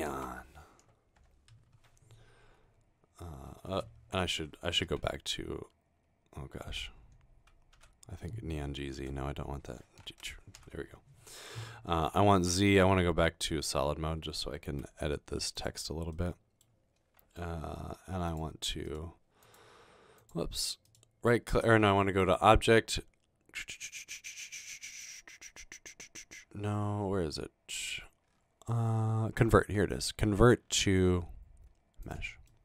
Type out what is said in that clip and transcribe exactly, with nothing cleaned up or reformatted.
Uh, I should I should go back to, oh gosh, I think Neon G Z. No, I don't want that. There we go. Uh, I want Z. I want to go back to solid mode just so I can edit this text a little bit. Uh, and I want to, whoops, right click, or no, I want to go to object. No, where is it? Uh, convert. Here it is. Convert to mesh.